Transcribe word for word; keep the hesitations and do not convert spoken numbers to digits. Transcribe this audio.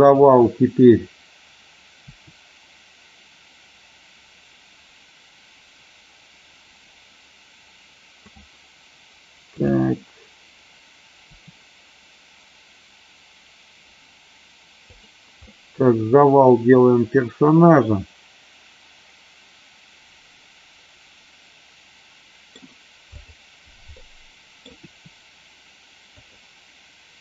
Завал теперь. Так. Так, завал делаем персонажа.